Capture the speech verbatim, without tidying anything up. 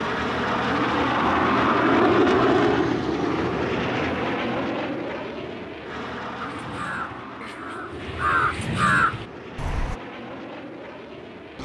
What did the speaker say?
(no speech)